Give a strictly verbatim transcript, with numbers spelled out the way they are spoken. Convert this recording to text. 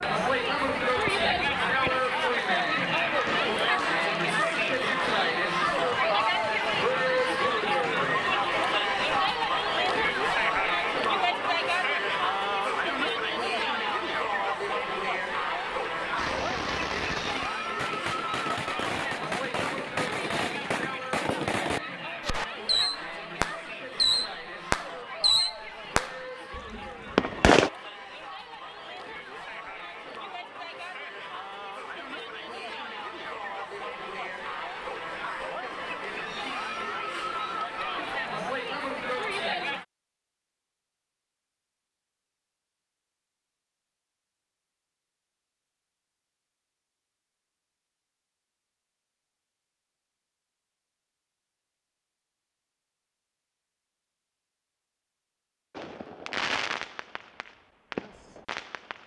(no speech)